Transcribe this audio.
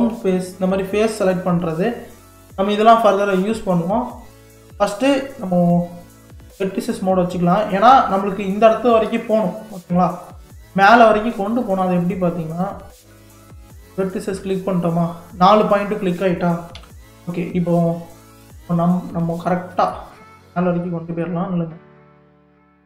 Face இந்த மாதிரி face select பண்ணுறது நம்ம இதெல்லாம் ஃபர்தராக யூஸ் பண்ணுவோம். ஃபஸ்ட்டு நம்ம வெர்டிசஸ் மோட் வச்சுக்கலாம். ஏன்னா நம்மளுக்கு இந்த இடத்து வரைக்கும் போகணும் ஓகேங்களா, மேலே வரைக்கும் கொண்டு போகணும். அது எப்படி பார்த்தீங்கன்னா வெர்டிசஸ் கிளிக் பண்ணிட்டோமா, 4 பாயிண்ட்டு கிளிக் ஆகிட்டா. ஓகே, இப்போ நம்ம கரெக்டாக மேலே வரைக்கும் கொண்டு போயிடலாம். இல்லைங்க